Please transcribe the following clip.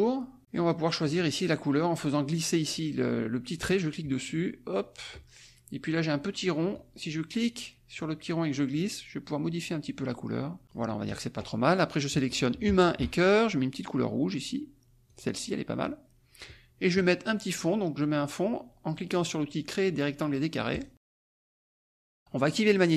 Et on va pouvoir choisir ici la couleur en faisant glisser ici le petit trait, je clique dessus, hop. Et puis là j'ai un petit rond, si je clique sur le petit rond et que je glisse, je vais pouvoir modifier un petit peu la couleur. Voilà, on va dire que c'est pas trop mal. Après je sélectionne humain et cœur, je mets une petite couleur rouge ici. Celle-ci, elle est pas mal. Et je vais mettre un petit fond, donc je mets un fond en cliquant sur l'outil créer des rectangles et des carrés. On va activer le magnétisme.